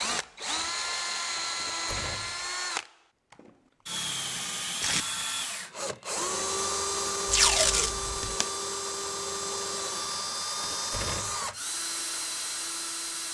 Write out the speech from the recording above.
(no speech)